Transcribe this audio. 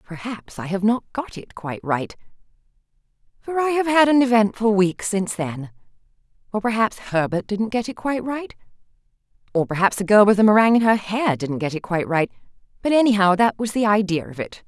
Perhaps I have not got it quite right, for I have had an eventful week since then. Or perhaps Herbert didn't get it quite right. Or perhaps the girl with the meringue in her hair didn't get it quite right. But anyhow, that was the idea of it.